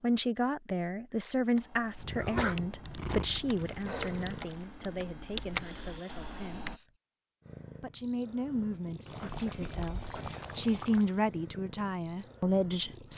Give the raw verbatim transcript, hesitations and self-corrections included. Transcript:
When she got there, the servants asked her errand, but she would answer nothing till they had taken her to the little prince. But she made no movement to seat herself. She seemed ready to retire. "Knowledge,"